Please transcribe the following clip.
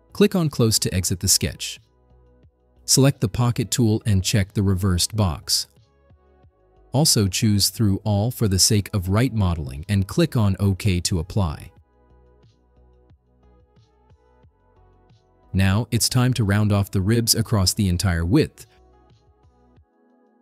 Click on Close to exit the sketch. Select the Pocket tool and check the reversed box. Also choose Through All for the sake of right modeling and click on OK to apply. Now it's time to round off the ribs across the entire width.